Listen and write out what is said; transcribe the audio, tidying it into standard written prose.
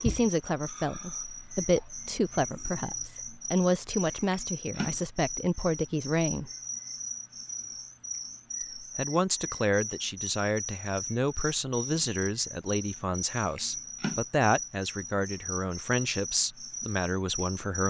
He seems a clever fellow. A bit too clever, perhaps. And was too much master here, I suspect, in poor Dickie's reign. Had once declared that she desired to have no personal visitors at Lady Fawn's house, but that, as regarded her own friendships, the matter was one for her